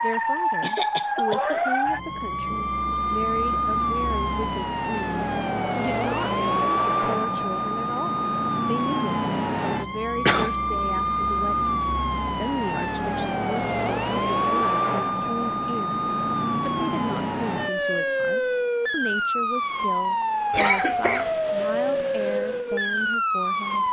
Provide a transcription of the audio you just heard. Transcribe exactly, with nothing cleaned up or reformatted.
Their father, who was king of the country, married a very wicked queen, who did not have four children at all. They knew this from the very first day after the wedding. Then the Archbishop whispered a wicked word in the king's ear, to put it not deep into his heart. Nature was still, and the soft, mild air fanned her forehead.